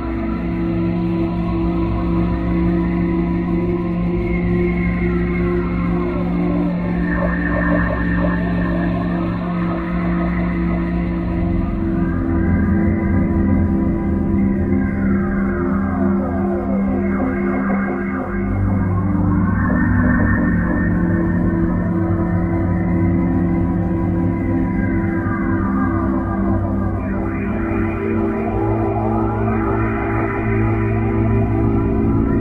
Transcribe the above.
(no speech)